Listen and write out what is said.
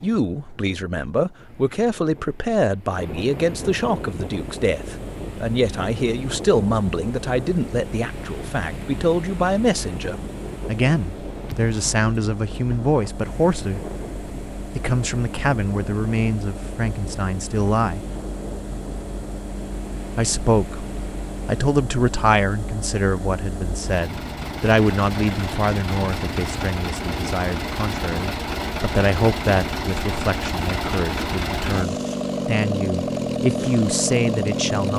You, please remember, were carefully prepared by me against the shock of the Duke's death, and yet I hear you still mumbling that I didn't let the actual fact be told you by a messenger. Again, there's a sound as of a human voice, but hoarser. It comes from the cabin where the remains of Frankenstein still lie. I spoke. I told them to retire and consider what had been said, that I would not lead them farther north if they strenuously desired the contrary, but that I hoped that, with reflection, their courage would return. And you, if you say that it shall not